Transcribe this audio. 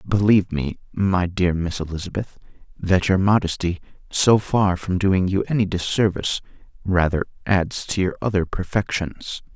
Believe me, my dear Miss Elizabeth, that your modesty, so far from doing you any disservice, rather adds to your other perfections.